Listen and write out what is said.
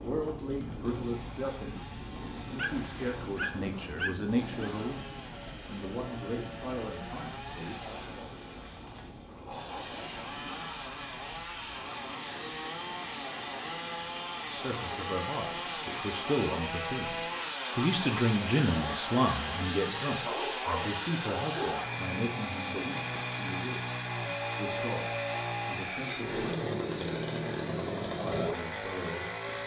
Worldly ruthless weapon. You see Scarecrow's nature was the nature of a wolf, and the one great trial and triumph surface of her heart, which was still unfulfilled. He used to drink gin in the slum and get drunk, and deceive her husband by making him believe that she was ill. With God, with a sense of finality, and a long trial and sorrow,